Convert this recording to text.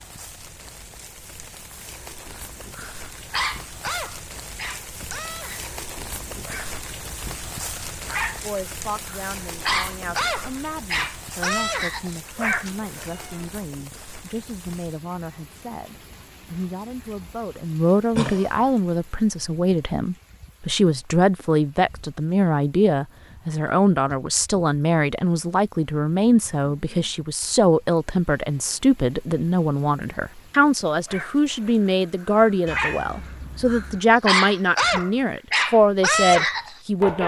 Boys flocked around him, calling out, "A madman!" The rascal came a handsome knight dressed in green, just as the maid of honor had said, and he got into a boat and rowed over to the island where the princess awaited him. But she was dreadfully vexed at the mere idea, as her own daughter was still unmarried and was likely to remain so because she was so ill-tempered and stupid that no one wanted her. Counsel as to who should be made the guardian of the well, so that the jackal might not come near it, for, they said, he would not